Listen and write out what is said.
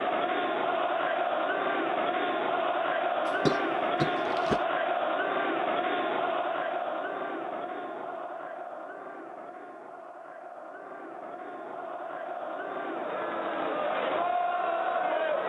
(no speech)